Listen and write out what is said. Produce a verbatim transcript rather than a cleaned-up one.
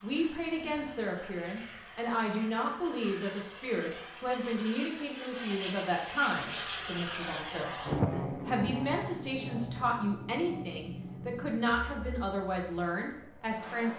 We prayed against their appearance, and I do not believe that the spirit who has been communicating with you is of that kind, said Mister Baxter. Have these manifestations taught you anything that could not have been otherwise learned? Asked Francis.